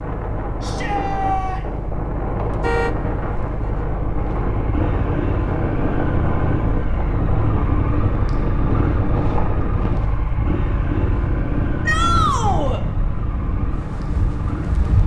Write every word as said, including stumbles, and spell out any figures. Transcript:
(no speech)